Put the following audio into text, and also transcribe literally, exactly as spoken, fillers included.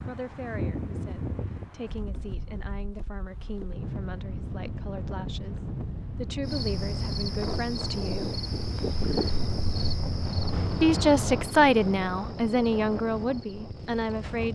Brother Farrier, he said, taking a seat and eyeing the farmer keenly from under his light-colored lashes. The true believers have been good friends to you. She's just excited now, as any young girl would be, and I'm afraid